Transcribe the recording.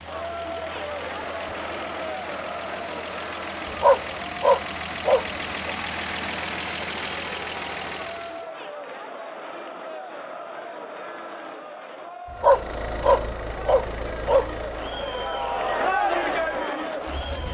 (no speech)